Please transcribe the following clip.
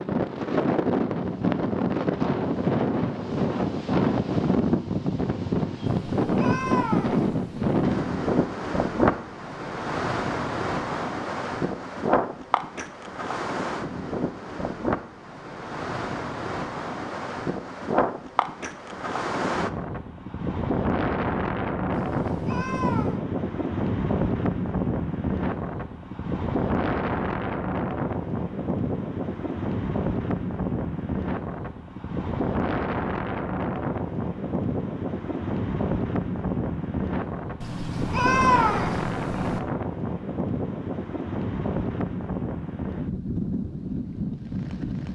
(no speech)